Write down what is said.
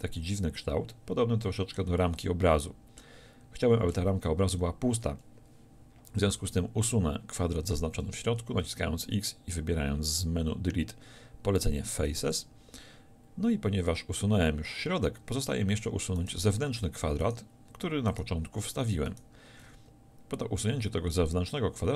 taki dziwny kształt, podobny troszeczkę do ramki obrazu. Chciałbym, aby ta ramka obrazu była pusta. W związku z tym usunę kwadrat zaznaczony w środku, naciskając X i wybierając z menu Delete polecenie Faces. No i ponieważ usunąłem już środek, pozostaje mi jeszcze usunąć zewnętrzny kwadrat, który na początku wstawiłem. Po to usunięciu tego zewnętrznego kwadratu